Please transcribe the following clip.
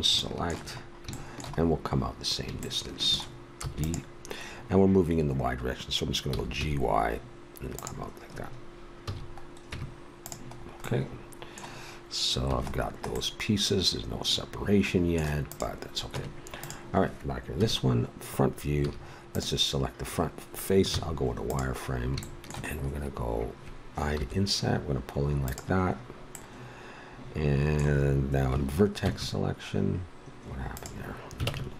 select, and we'll come out the same distance, E, and we're moving in the Y direction, so I'm just going to go GY, and it'll come out like that. Okay, so I've got those pieces. There's no separation yet, but that's okay. All right, back in this one, front view. Let's just select the front face. I'll go with a wireframe, and we're going to go I to inset. We're going to pull in like that. And now in vertex selection, what happened there?